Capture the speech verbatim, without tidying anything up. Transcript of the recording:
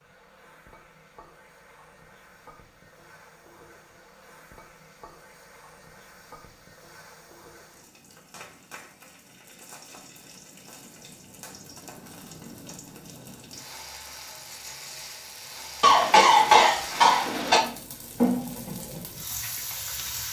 (no speech)